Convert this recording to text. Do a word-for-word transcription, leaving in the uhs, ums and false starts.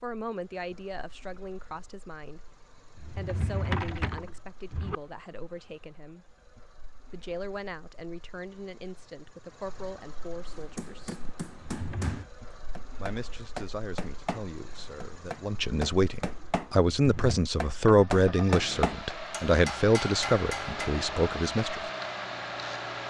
For a moment, the idea of struggling crossed his mind, and of so ending the unexpected evil that had overtaken him. The jailer went out and returned in an instant with a corporal and four soldiers. My mistress desires me to tell you, sir, that luncheon is waiting. I was in the presence of a thoroughbred English servant, and I had failed to discover it until he spoke of his mistress.